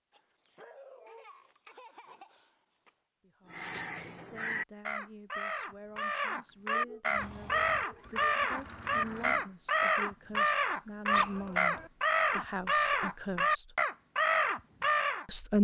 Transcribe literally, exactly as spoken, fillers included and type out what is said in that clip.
Behold, stay down here, Bess, whereon chance reared and nursed the stealth and likeness of the accursed man's mind, the house accursed.